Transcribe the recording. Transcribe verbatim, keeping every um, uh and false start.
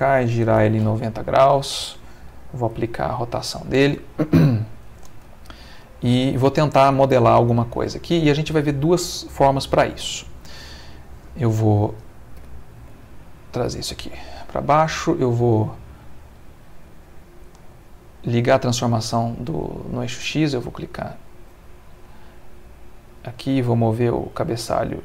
cá e girar ele em noventa graus. Vou aplicar a rotação dele. E vou tentar modelar alguma coisa aqui. E a gente vai ver duas formas para isso. Eu vou trazer isso aqui para baixo. Eu vou ligar a transformação do, no eixo X. Eu vou clicar aqui e vou mover o cabeçalho